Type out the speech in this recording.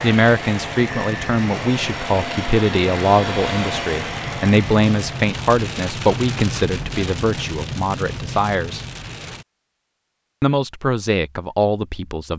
The Americans frequently term what we should call cupidity a laudable industry, and they blame as faint-heartedness what we consider to be the virtue of moderate desires. The most prosaic of all the peoples of